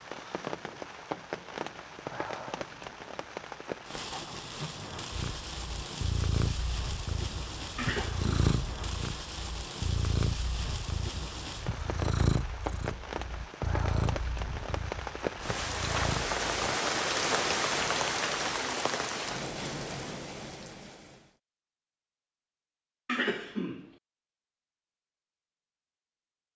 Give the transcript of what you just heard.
(no speech)